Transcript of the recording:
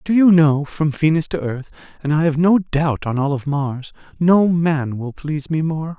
Do you know, from Venus to Earth, and I have no doubt on all of Mars, no man will please me more?